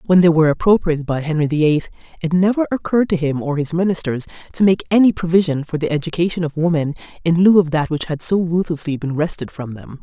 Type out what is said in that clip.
When they were appropriated by Henry VIII, it never occurred to him or his ministers to make any provision for the education of women in lieu of that which had so ruthlessly been wrested from them.